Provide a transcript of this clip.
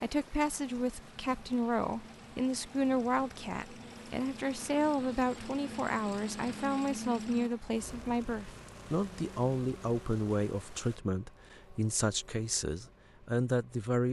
I took passage with Captain Rowe in the schooner Wildcat, and after a sail of about 24 hours, I found myself near the place of my birth. Not the only open way of treatment in such cases, and at the very